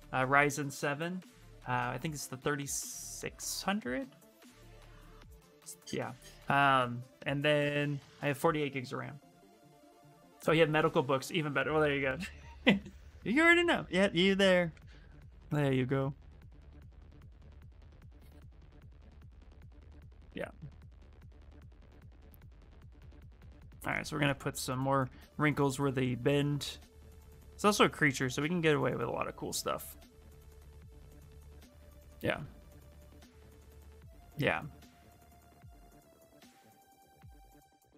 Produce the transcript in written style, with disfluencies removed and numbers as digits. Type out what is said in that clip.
Ryzen 7. I think it's the 3600. Yeah. And then I have 48 gigs of RAM. So you have medical books, even better. Well, there you go. You already know. Yeah, you there. There you go. Yeah. All right, so we're going to put some more wrinkles where they bend. It's also a creature, so we can get away with a lot of cool stuff. Yeah. Yeah.